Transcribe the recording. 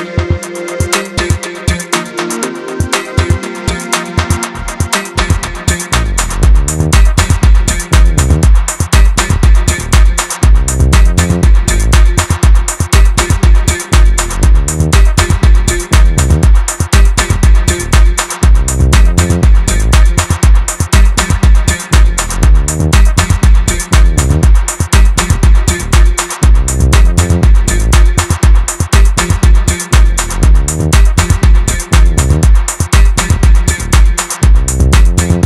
(no speech)